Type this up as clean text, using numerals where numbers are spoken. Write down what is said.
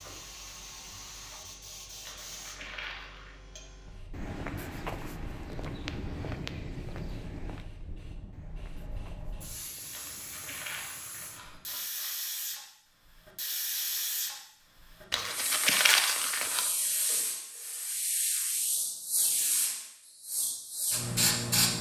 (no speech)